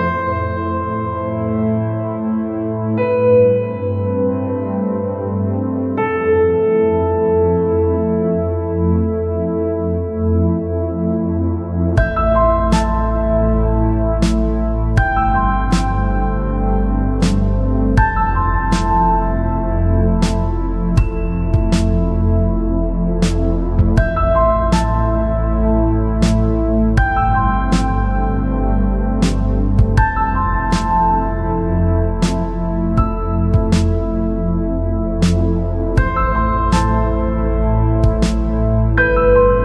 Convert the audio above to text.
(no speech)